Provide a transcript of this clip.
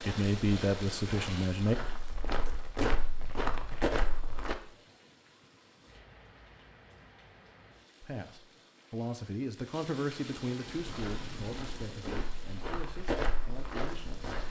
It may be that with sufficient imagination. Pass. Philosophy is the controversy between the two schools called respectively empiricists and rationists.